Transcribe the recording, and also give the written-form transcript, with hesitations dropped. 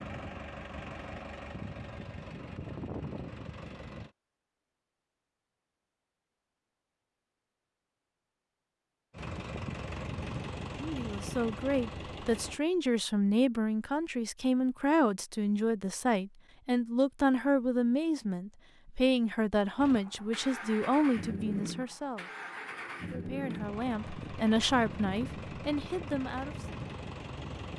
So great that strangers from neighboring countries came in crowds to enjoy the sight, and looked on her with amazement, paying her that homage which is due only to Venus herself. She prepared her lamp and a sharp knife, and hid them out of sight.